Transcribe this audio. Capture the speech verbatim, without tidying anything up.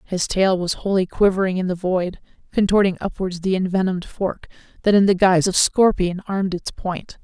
His tail was wholly quivering in the void, contorting upwards the envenomed fork that in the guise of scorpion armed its point.